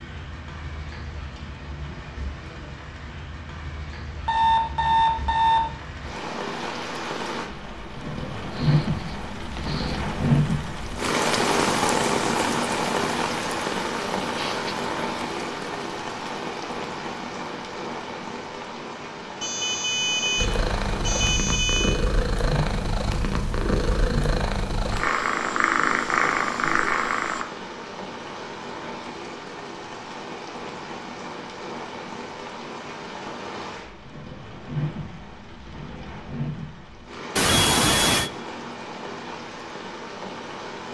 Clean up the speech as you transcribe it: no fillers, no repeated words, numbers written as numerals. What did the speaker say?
(no speech)